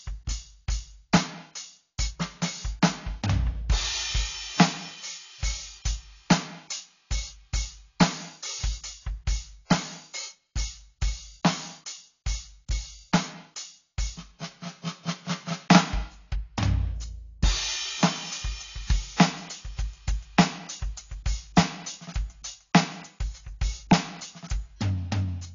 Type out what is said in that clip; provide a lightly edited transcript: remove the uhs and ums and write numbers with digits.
(no speech)